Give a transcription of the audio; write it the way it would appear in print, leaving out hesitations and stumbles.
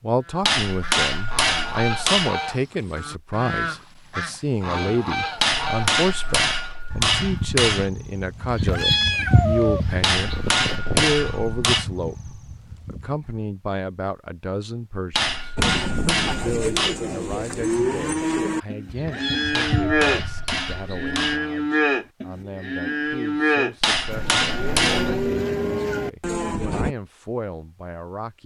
While talking with them, I am somewhat taken by surprise at seeing a lady on horseback and 2 children in a kajale, mule pannier, appear over the slope, accompanied by about a dozen Persians. The village arrived at the I again attempted battling on them that proved so successful, but I am foiled by a rocky